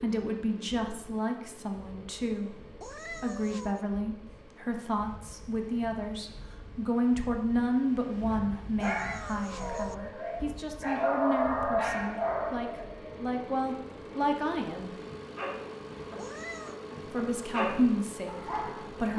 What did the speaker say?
And it would be just like someone, too, agreed Beverly, her thoughts, with the others, going toward none but one man high in power. He's just an ordinary person, like I am. For Miss Calhoun's sake, but her